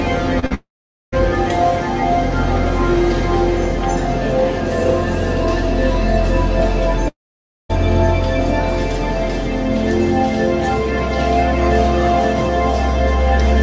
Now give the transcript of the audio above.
(no speech)